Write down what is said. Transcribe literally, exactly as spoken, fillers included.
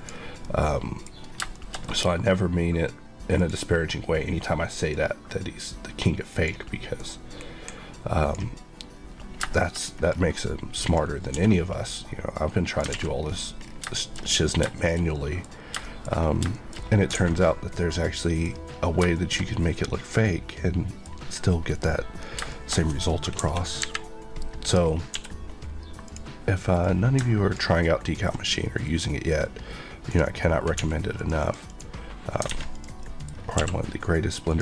Um, so I never mean it in a disparaging way anytime I say that, that he's the king of fake, because um, that's that makes him smarter than any of us. You know, I've been trying to do all this, this shiznit manually, um, and it turns out that there's actually a way that you can make it look fake and still get that same result across. So if uh, none of you are trying out Decount Machine or using it yet, you know, I cannot recommend it enough. Um, probably one of the greatest Blender